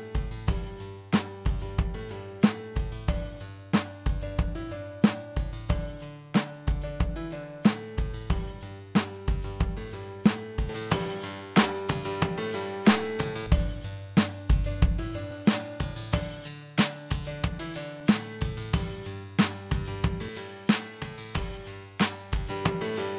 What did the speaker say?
(no speech)